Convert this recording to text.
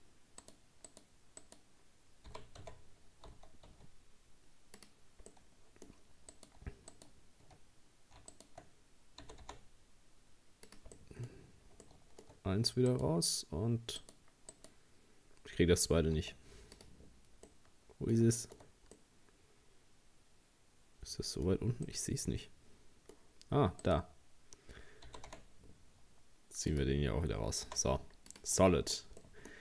Eins wieder raus und ich kriege das zweite nicht. Wo ist es? Ist das so weit unten? Ich sehe es nicht. Ah, da. Ziehen wir den hier auch wieder raus. So, Solid.